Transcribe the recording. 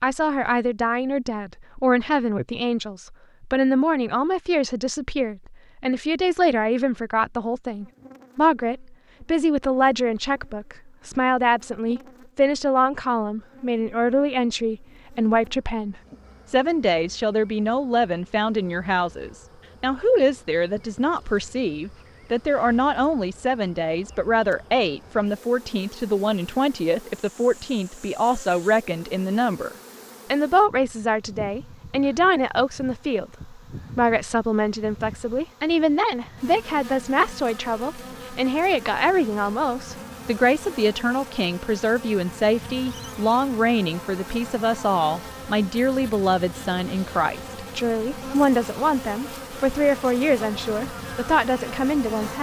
I saw her either dying or dead, or in heaven with the angels. But in the morning all my fears had disappeared, and a few days later I even forgot the whole thing. Margaret, busy with the ledger and checkbook, smiled absently, finished a long column, made an orderly entry, and wiped her pen. 7 days shall there be no leaven found in your houses. Now who is there that does not perceive that there are not only 7 days, but rather 8, from the 14th to the 21st, if the 14th be also reckoned in the number? And the boat races are today, and you dine at Oaks-on-the-Field, Margaret supplemented inflexibly. And even then, Vic had this mastoid trouble, and Harriet got everything almost. The grace of the eternal King preserve you in safety, long reigning for the peace of us all, my dearly beloved son in Christ. Truly, one doesn't want them. For 3 or 4 years, I'm sure. The thought doesn't come into one's head.